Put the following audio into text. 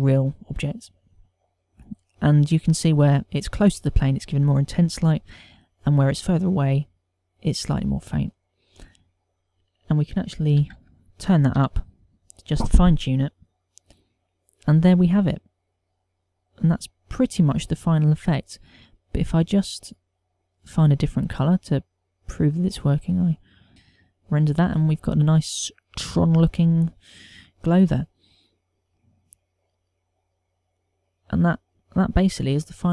real objects. And you can see where it's close to the plane, it's given more intense light, and where it's further away, it's slightly more faint. And we can actually turn that up to just fine-tune it, and there we have it. And that's pretty much the final effect. But if I just find a different colour to prove that it's working, I render that, and we've got a nice Tron-looking glow there. And that basically is the final